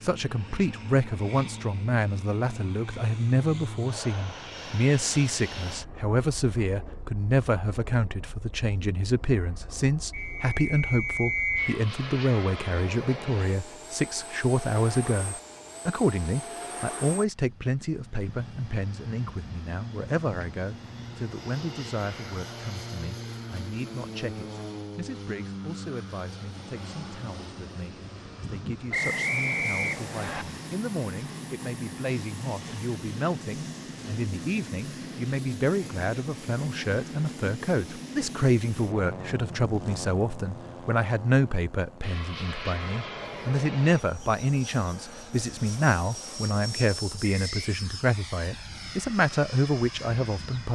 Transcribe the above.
Such a complete wreck of a once strong man as the latter looked I had never before seen. Mere seasickness, however severe, could never have accounted for the change in his appearance, since, happy and hopeful, he entered the railway carriage at Victoria 6 short hours ago. Accordingly, I always take plenty of paper and pens and ink with me now, wherever I go, so that when the desire for work comes to me, I need not check it. Mrs. Briggs also advised me to take some towels with me, as they give you such small towels to wipe. In the morning, it may be blazing hot and you'll be melting, and in the evening, you may be very glad of a flannel shirt and a fur coat. This craving for work should have troubled me so often, when I had no paper, pens and ink by me, and that it never, by any chance, visits me now, when I am careful to be in a position to gratify it, is a matter over which I have often pondered.